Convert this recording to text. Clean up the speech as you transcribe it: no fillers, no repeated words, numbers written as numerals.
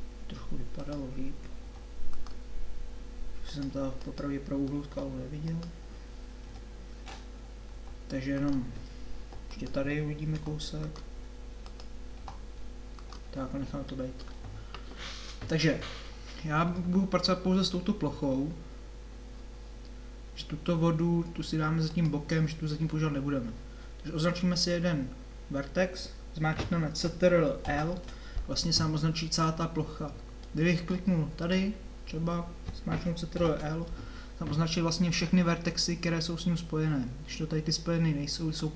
trochu vypadalo líp. Jsem to popravdě pro úhlu skalu neviděl. Takže jenom ještě tady uvidíme kousek. Tak a nechám to být. Takže já budu pracovat pouze s touto plochou. Že tuto vodu tu si dáme za tím bokem, že tu zatím používat nebudeme. Takže označíme si jeden vertex, zmáčkneme Ctrl+L, vlastně se nám označí celá ta plocha. Kdybych kliknul tady, třeba zmáčknu Ctrl+L, tam označí vlastně všechny vertexy, které jsou s ním spojené. Když to tady ty spojené nejsou, jsou